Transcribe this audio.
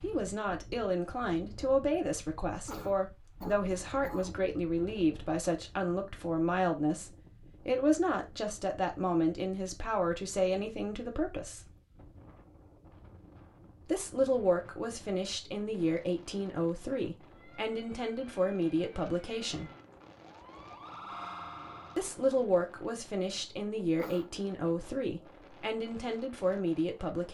He was not ill-inclined to obey this request, for, though his heart was greatly relieved by such unlooked-for mildness, it was not just at that moment in his power to say anything to the purpose. This little work was finished in the year 1803, and intended for immediate publication. This little work was finished in the year 1803, and intended for immediate publication.